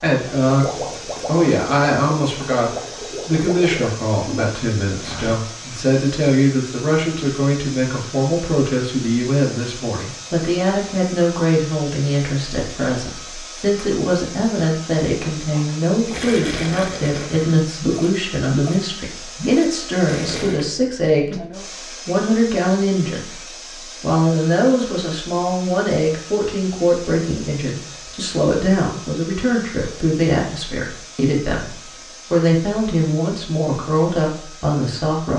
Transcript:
Ed, oh yeah, I almost forgot. The commissioner called about 10 minutes ago and said to tell you that the Russians are going to make a formal protest to the UN this morning. But the attic had no great holding interest at present, since it was evident that it contained no clue to help them in the solution of the mystery. In its stern stood a 6-egg, 100-gallon engine, while in the nose was a small 1-egg, 14-quart braking engine to slow it down for the return trip through the atmosphere. Needed them, where they found him once more curled up on the soft rock.